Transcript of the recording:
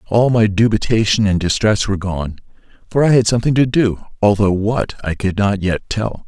All my dubitation and distress were gone, for I had something to do, although what I could not yet tell.